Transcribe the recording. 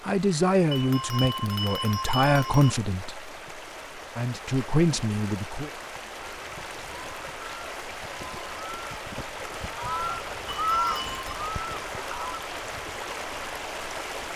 I desire you to make me your entire confidant, and to acquaint me with the court.